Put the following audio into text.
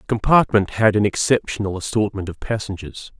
The compartment had an exceptional assortment of passengers.